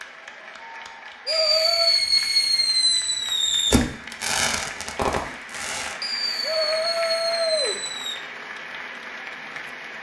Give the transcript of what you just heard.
(no speech)